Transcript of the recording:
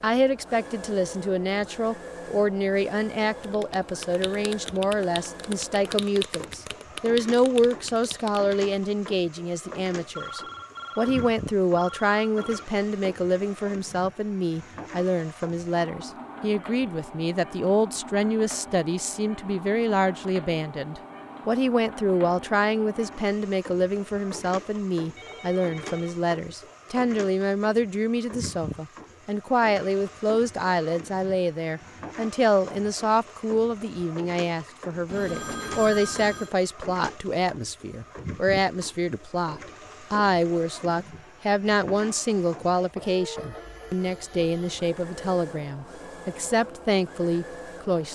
I had expected to listen to a natural, ordinary, unactable episode arranged more or less in steichomuthes. There is no work so scholarly and engaging as The Amateurs. What he went through while trying with his pen to make a living for himself and me, I learned from his letters. He agreed with me that the old strenuous studies seemed to be very largely abandoned. What he went through while trying with his pen to make a living for himself and me, I learned from his letters. Tenderly, my mother drew me to the sofa, and quietly, with closed eyelids, I lay there, until, in the soft cool of the evening, I asked for her verdict. Or they sacrifice plot to atmosphere, or atmosphere to plot. I, worse luck, have not one single qualification. The next day in the shape of a telegram. Accept, thankfully, Cloyster.